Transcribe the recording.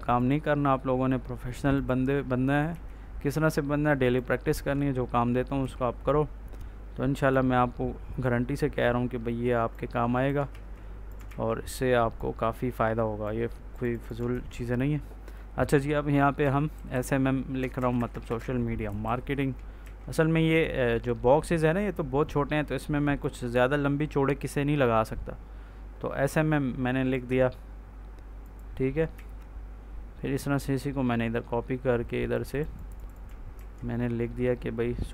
काम नहीं करना। आप लोगों ने प्रोफेशनल बनना है। किस तरह से बनना है? डेली प्रैक्टिस करनी है। जो काम देता हूँ उसको आप करो, तो इंशाल्लाह मैं आपको गारंटी से कह रहा हूँ कि भाई ये आपके काम आएगा और इससे आपको काफ़ी फ़ायदा होगा। ये कोई फजूल चीज़ें नहीं है। अच्छा जी, अब यहाँ पे हम SMM लिख रहा हूँ, मतलब सोशल मीडिया मार्केटिंग। असल में ये जो बॉक्सेस है ना, ये तो बहुत छोटे हैं, तो इसमें मैं कुछ ज़्यादा लंबी चौड़े किसे नहीं लगा सकता, तो SMM मैंने लिख दिया, ठीक है। फिर इस तरह से इसी को मैंने इधर कॉपी करके इधर से मैंने लिख दिया कि भाई